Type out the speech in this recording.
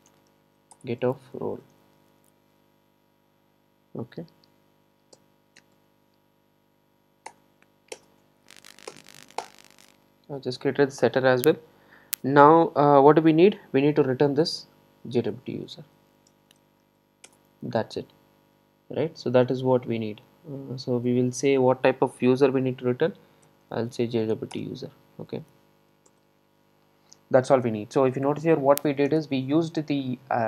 get of role. Okay, I just created the setter as well. Now what do we need? We need to return this JWT user. That's it, right? So that is what we need. So we will say what type of user we need to return. I'll say JWT user. Okay, that's all we need. So if you notice here, what we did is we used the